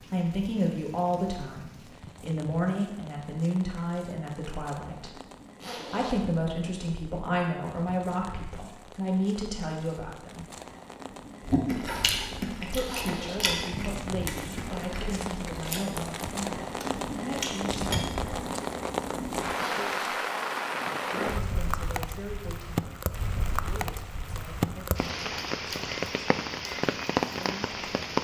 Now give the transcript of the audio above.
I am thinking of you all the time, in the morning and at the noontide and at the twilight. I think the most interesting people I know are my rock people, and I need to tell you about them. I put creature, which we put lady, but I couldn't think of my own one. And I changed it. Very good time.